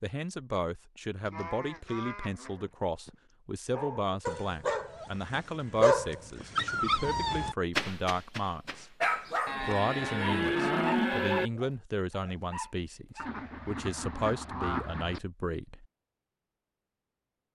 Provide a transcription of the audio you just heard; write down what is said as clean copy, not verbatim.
The hens of both should have the body clearly penciled across with several bars of black, and the hackle in both sexes should be perfectly free from dark marks. Varieties are numerous, but in England there is only one species, which is supposed to be a native breed.